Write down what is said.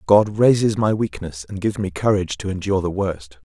God raises my weakness and gives me courage to endure the worst.